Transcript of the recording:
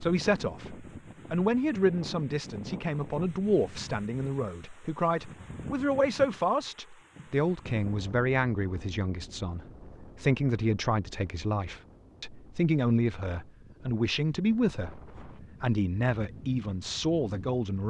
So he set off, and when he had ridden some distance he came upon a dwarf standing in the road, who cried, "Whither away so fast?" The old king was very angry with his youngest son, thinking that he had tried to take his life, thinking only of her, and wishing to be with her, and he never even saw the golden